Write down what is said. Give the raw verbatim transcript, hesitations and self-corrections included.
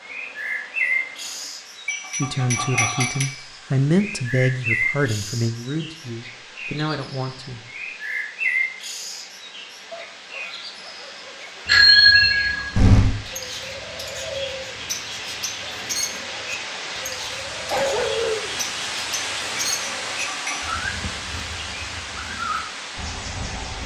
She turned to Rakuten. I meant to beg your pardon for being rude to you, but now I don't want to.